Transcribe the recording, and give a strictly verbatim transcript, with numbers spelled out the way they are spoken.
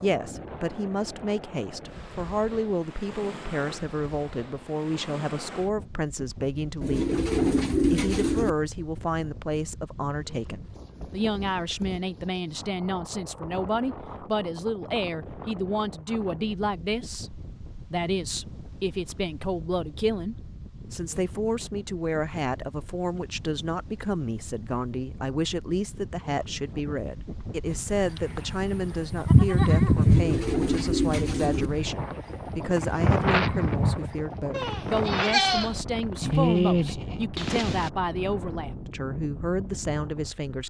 Yes, but he must make haste, for hardly will the people of Paris have revolted before we shall have a score of princes begging to leave them. If he defers, he will find the place of honor taken. The young Irishman ain't the man to stand nonsense for nobody, but his little heir, he the one to do a deed like this? That is, if it's been cold-blooded killing. Since they force me to wear a hat of a form which does not become me, said Gondy, I wish at least that the hat should be red. It is said that the Chinaman does not fear death or pain, which is a slight exaggeration, because I have known criminals who feared better. Going west, the Mustang was foremost. You can tell that by the overlap. Who heard the sound of his fingers